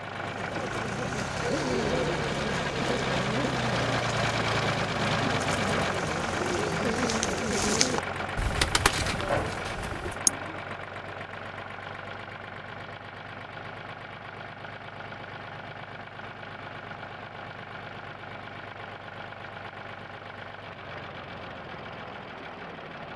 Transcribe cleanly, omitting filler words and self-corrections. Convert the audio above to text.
(no speech)